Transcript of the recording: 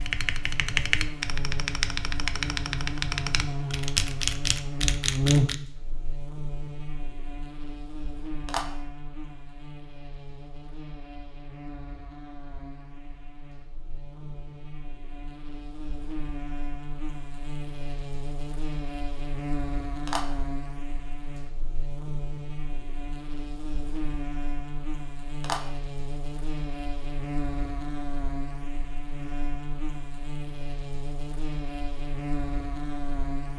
(no speech)